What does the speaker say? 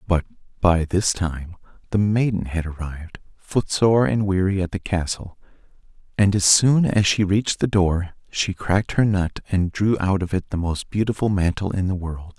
But by this time the maiden had arrived, footsore and weary, at the castle, and as soon as she reached the door, she cracked her nut and drew out of it the most beautiful mantle in the world.